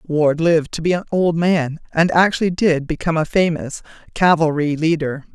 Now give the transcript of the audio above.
Ward lived to be an old man and actually did become a famous cavalry leader.